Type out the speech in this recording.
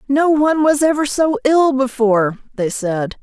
"No one was ever so ill before," they said.